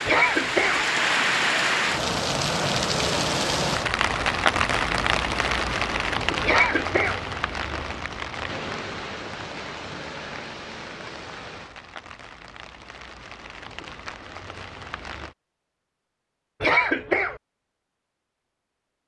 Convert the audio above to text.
(no speech)